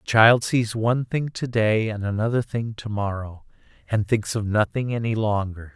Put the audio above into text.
Child sees one thing today and another thing tomorrow, and thinks of nothing any longer.